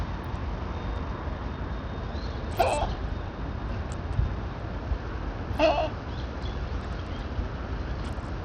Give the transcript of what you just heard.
(no speech)